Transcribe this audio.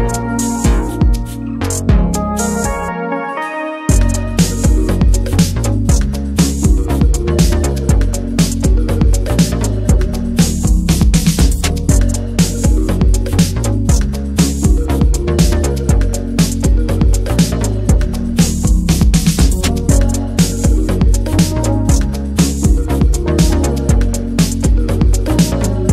(no speech)